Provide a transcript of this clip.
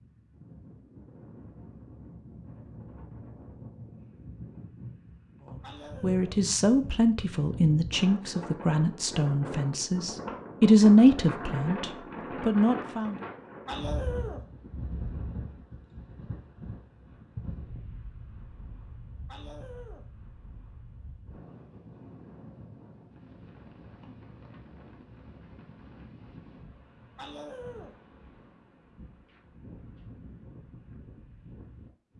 Where it is so plentiful in the chinks of the granite stone fences. It is a native plant, but not found.